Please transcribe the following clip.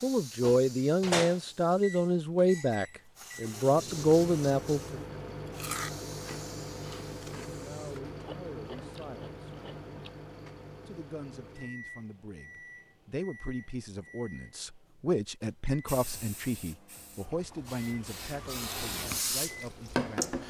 Full of joy, the young man started on his way back and brought the golden apple to him. Now entirely silence. To the guns obtained from the brig. They were pretty pieces of ordnance, which, at Pencroft's entreaty, were hoisted by means of tackle and pulleys right up into the ground.